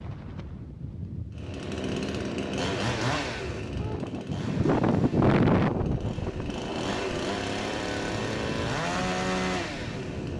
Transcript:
(no speech)